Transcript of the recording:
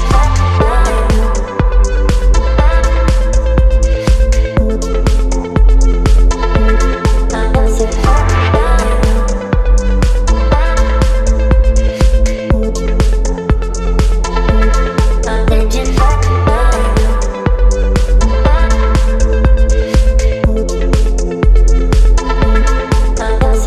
(no speech)